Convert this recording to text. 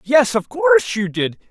Yes, of course you did.